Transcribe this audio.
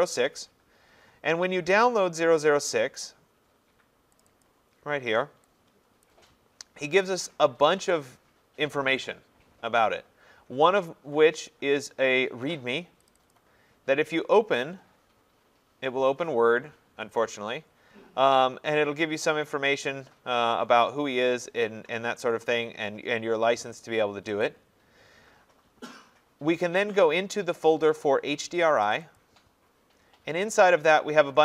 006. And when you download 006, right here, he gives us a bunch of information about it. One of which is a README that if you open, it will open Word, unfortunately, and it'll give you some information about who he is and that sort of thing, and your license to be able to do it. We can then go into the folder for HDRI, and inside of that we have a bunch